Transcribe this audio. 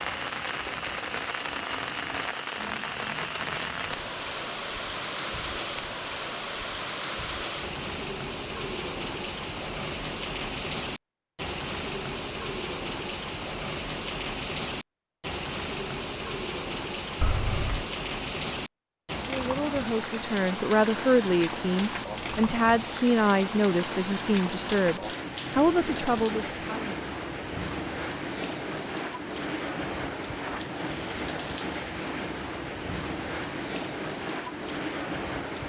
The little the host returned, but rather hurriedly it seemed, and Tad's keen eyes noticed that he seemed disturbed. "How about the trouble with the patent?"